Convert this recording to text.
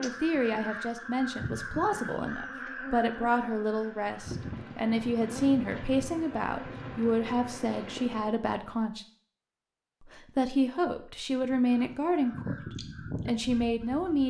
The theory I have just mentioned was plausible enough, but it brought her little rest, and if you had seen her pacing about, you would have said she had a bad conscience, that he hoped she would remain at Gardencourt, and she made no immediate